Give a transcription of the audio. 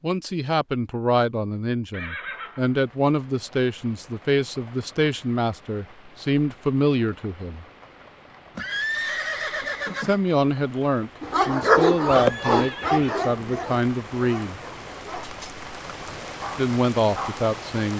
Once he happened to ride on an engine, and at one of the stations the face of the station master seemed familiar to him. Semyon had learnt, when still a lad, to make flutes out of a kind of reed. It went off without saying